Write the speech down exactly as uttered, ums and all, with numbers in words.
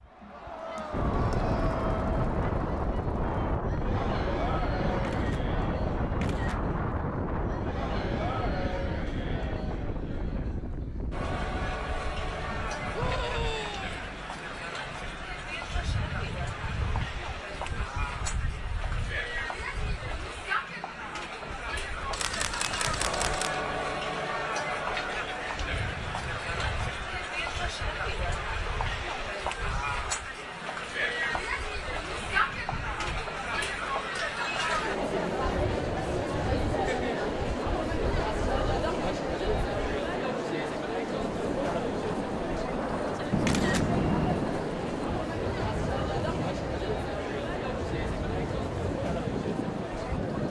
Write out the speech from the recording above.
(no speech)